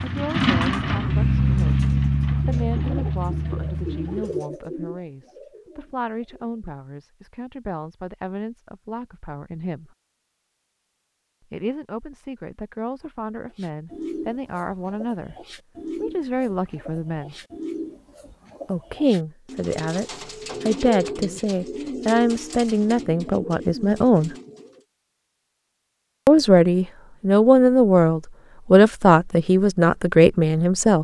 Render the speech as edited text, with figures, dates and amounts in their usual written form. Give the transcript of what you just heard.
The girl there in complex clothes, the man who had blossomed under the genial warmth of her rays. The flattery to own powers is counterbalanced by the evidence of lack of power in him. It is an open secret that girls are fonder of men than they are of one another, which is very lucky for the men. "O king," said the abbot, "I beg to say that I am spending nothing but what is my own." I was ready. No one in the world would have thought that he was not the great man himself.